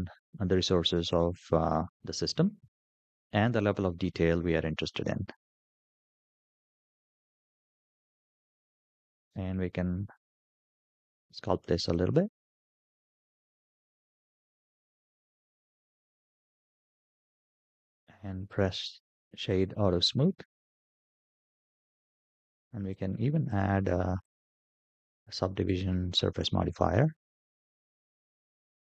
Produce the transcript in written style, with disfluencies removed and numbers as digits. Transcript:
the resources of the system and the level of detail we are interested in. And we can sculpt this a little bit. And press Shade Auto Smooth. And we can even add a subdivision surface modifier.